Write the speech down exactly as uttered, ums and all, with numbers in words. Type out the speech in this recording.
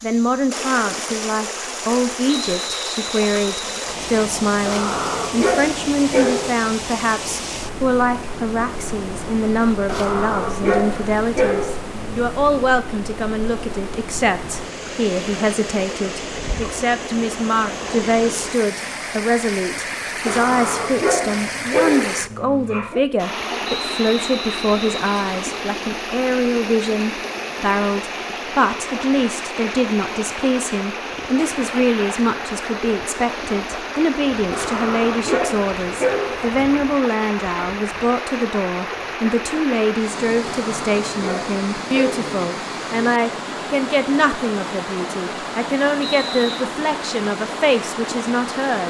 Then modern France is like old Egypt, she queried, still smiling, and Frenchmen can be found, perhaps, who are like Araxes in the number of their loves and infidelities. You are all welcome to come and look at it, except, here he hesitated, except Miss Mark. Gervais stood, irresolute, his eyes fixed on a wondrous golden figure that floated before his eyes like an aerial vision, barrelled. But at least they did not displease him, and this was really as much as could be expected. In obedience to her ladyship's orders, the venerable landau was brought to the door, and the two ladies drove to the station with him. Beautiful, and I can get nothing of her beauty. I can only get the reflection of a face which is not hers.